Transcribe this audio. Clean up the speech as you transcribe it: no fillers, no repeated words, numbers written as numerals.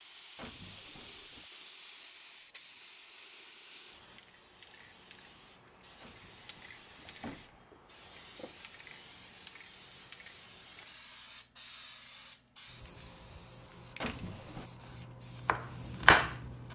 (no speech)